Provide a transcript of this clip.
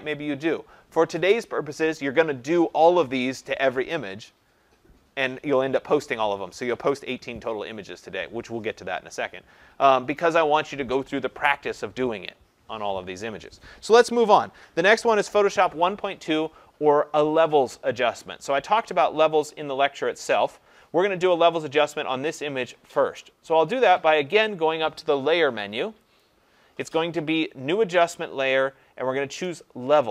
maybe you do. For today's purposes, you're going to do all of these to every image, and you'll end up posting all of them. So you'll post 18 total images today, which we'll get to that in a second, because I want you to go through the practice of doing it on all of these images. So let's move on. The next one is Photoshop 1.2, or a levels adjustment. So I talked about levels in the lecture itself. We're going to do a levels adjustment on this image first. So I'll do that by, again, going up to the Layer menu. It's going to be New Adjustment Layer, and we're going to choose Level.